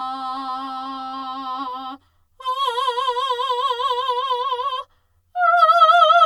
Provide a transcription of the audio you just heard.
(no speech)